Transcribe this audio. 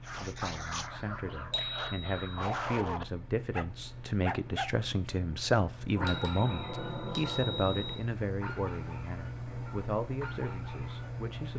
the following Saturday, and having no feelings of diffidence to make it distressing to himself even at the moment, he set about it in a very orderly manner, with all the observances which he